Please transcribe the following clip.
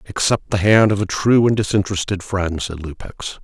"Accept the hand of a true and disinterested friend," said Lupex.